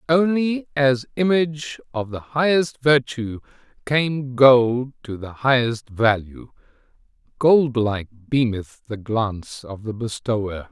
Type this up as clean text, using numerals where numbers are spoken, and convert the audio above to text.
Only as image of the highest virtue came gold to the highest value. Gold-like beameth the glance of the bestower.